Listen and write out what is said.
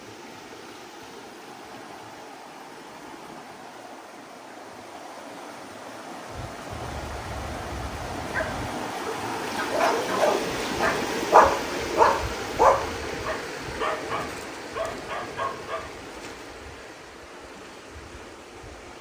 (no speech)